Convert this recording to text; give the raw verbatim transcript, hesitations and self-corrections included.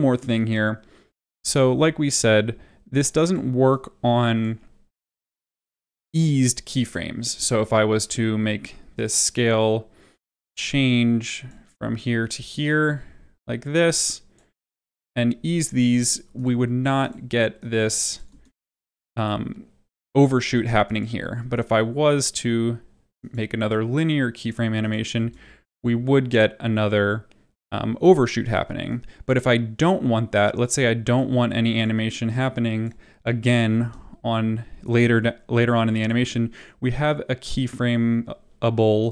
more thing here. So like we said, this doesn't work on eased keyframes. So if I was to make this scale change from here to here like this and ease these, we would not get this um, overshoot happening here. But if I was to make another linear keyframe animation, we would get another um, overshoot happening. But if I don't want that, let's say I don't want any animation happening again on later later on in the animation, we have a keyframeable